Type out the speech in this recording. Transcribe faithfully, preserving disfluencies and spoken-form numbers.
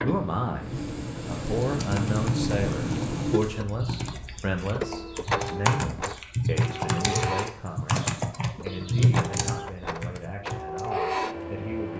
Who am I? A poor unknown sailor, fortuneless, friendless, nameless, engaged in interstate commerce, and indeed it had not been in late action at all that he would be